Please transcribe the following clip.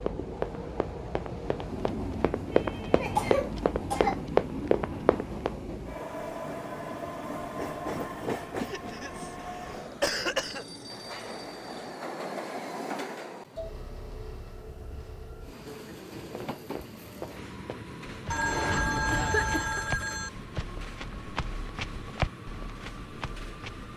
(no speech)